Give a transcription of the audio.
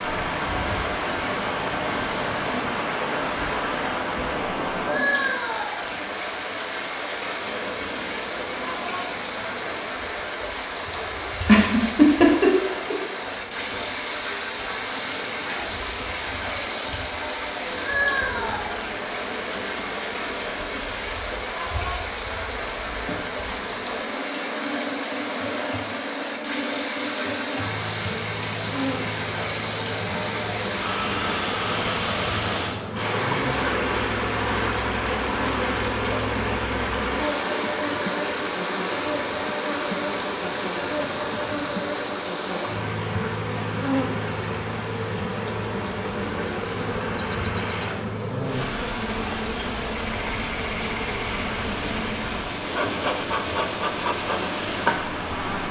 (no speech)